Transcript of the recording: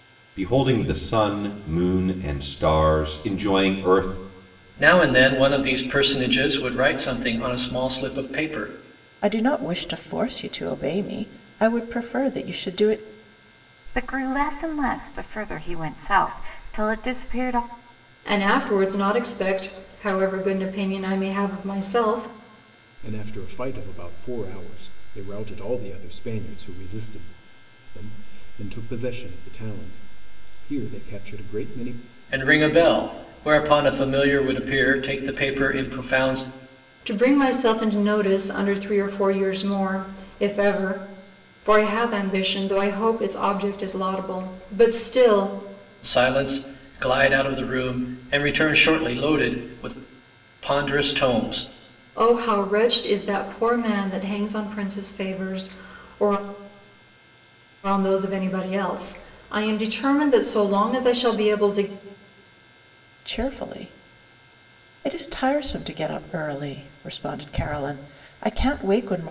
beholding the sun, moon, and stars, enjoying earth. Now and then one of these personages would write something on a small slip of paper. I do not wish to force you to obey me. I would prefer that you should do it. But grew less and less the further he went south, till it disappeared off. And afterwards not expect, however good an opinion I may have of myself. And after a fight of about 4 hours, they routed all the other Spaniards who resisted them, and took possession of the town. Here they captured a great many... And ring a bell, whereupon a familiar would appear, take the paper in profound... To bring myself into notice under 3 or 4 years more, if ever. For I have ambition, though I hope its object is laudable. But still... Silence, glide out of the room, and return shortly loaded with ponderous tomes. Oh, how wretched is that poor man that hangs on princes' favors, or on those of anybody else. I am determined that so long as I shall be able to... Cheerfully. It is tiresome to get up early, responded Caroline. I can't wake when